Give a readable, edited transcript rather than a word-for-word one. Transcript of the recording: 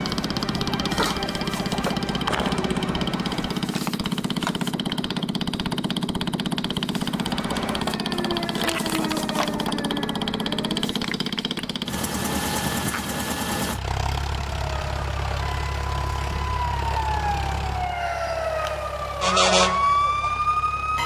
(no speech)